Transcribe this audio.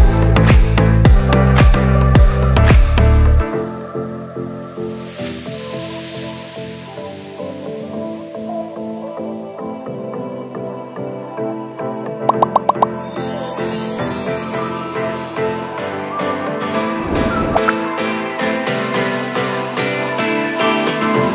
(no speech)